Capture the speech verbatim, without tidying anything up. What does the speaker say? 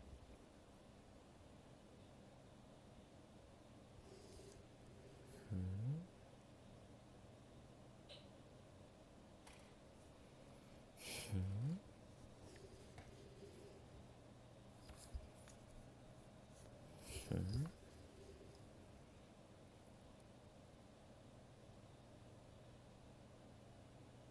(no speech)